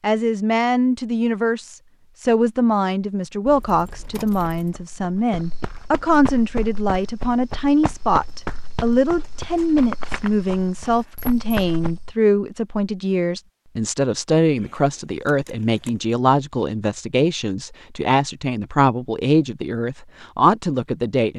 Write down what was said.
As is man to the universe, so was the mind of Mr. Wilcox to the minds of some men, a concentrated light upon a tiny spot, a little 10 minutes moving self-contained through its appointed years. Instead of studying the crust of the earth and making geological investigations to ascertain the probable age of the earth, ought to look at the date